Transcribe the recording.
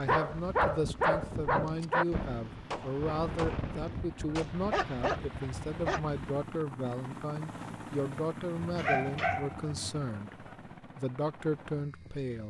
I have not the strength of mind you have, or rather that which you would not have if instead of my daughter Valentine, your daughter Madeline were concerned. The doctor turned pale.